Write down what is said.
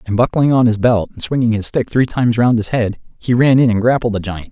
and buckling on his belt and swinging his stick 3 times round his head, he ran in and grappled the giant.